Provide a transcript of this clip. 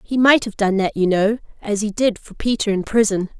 He might have done that, you know, as he did for Peter in prison.